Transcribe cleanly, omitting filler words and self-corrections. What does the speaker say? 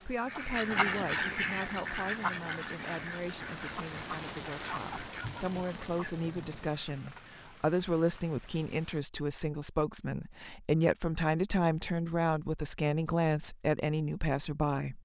Preoccupied as he was, he could not help pausing a moment in admiration as he came in front of the workshop. Some were in close and eager discussion. Others were listening with keen interest to a single spokesman, and yet from time to time turned round with a scanning glance at any new passer-by.